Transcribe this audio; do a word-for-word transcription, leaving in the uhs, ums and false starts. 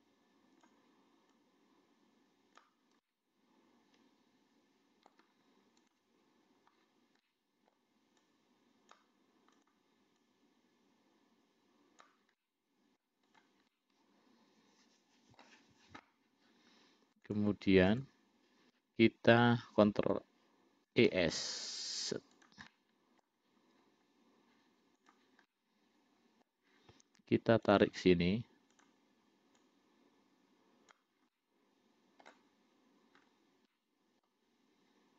Kemudian kita kontrol E S. Kita tarik sini.